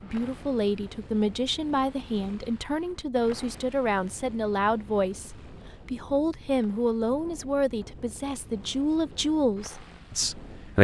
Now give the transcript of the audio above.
The beautiful lady took the magician by the hand, and turning to those who stood around, said in a loud voice, "Behold him who alone is worthy to possess the Jewel of Jewels."